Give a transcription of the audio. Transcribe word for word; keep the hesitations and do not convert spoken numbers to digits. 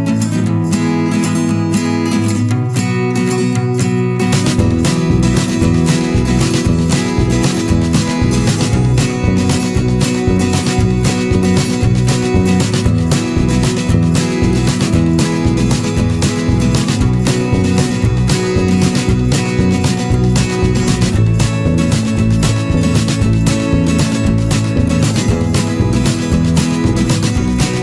(no speech)